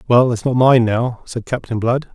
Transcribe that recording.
Well, it's not mine now, said Captain Blood.